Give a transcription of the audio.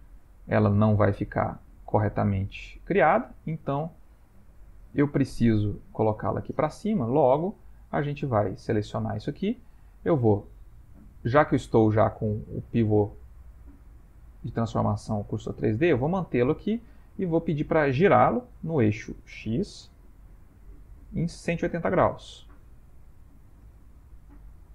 ela não vai ficar corretamente criada, então eu preciso colocá-la aqui para cima, logo a gente vai selecionar isso aqui, eu vou, já que eu estou já com o pivô de transformação cursor 3D, eu vou mantê-lo aqui e vou pedir para girá-lo no eixo X em 180 graus.